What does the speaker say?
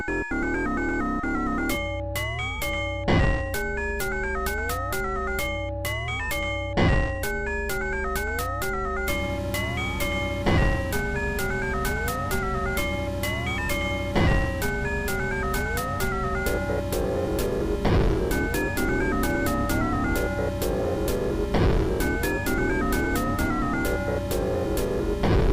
(no speech)